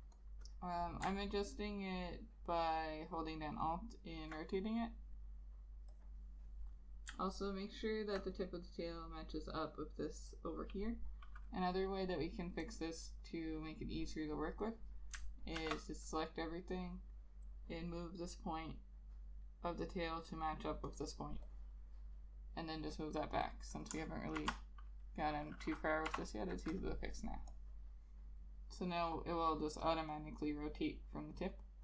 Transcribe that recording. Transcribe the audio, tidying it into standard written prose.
I'm adjusting it by holding down Alt and rotating it. Also, make sure that the tip of the tail matches up with this over here. Another way that we can fix this to make it easier to work with is to select everything and move this point of the tail to match up with this point. And then just move that back. Since we haven't really gotten too far with this yet, it's easy to fix now. So now it will just automatically rotate from the tip.